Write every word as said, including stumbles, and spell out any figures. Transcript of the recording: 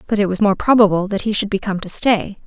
but it was more probable that he should be come to stay.